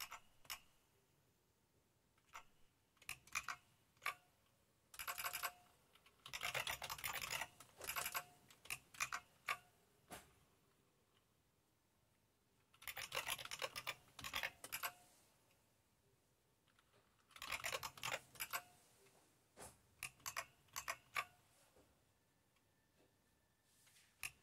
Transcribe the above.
(no speech)